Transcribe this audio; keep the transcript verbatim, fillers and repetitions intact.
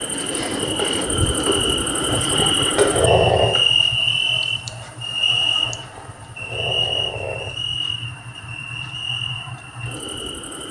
(no speech)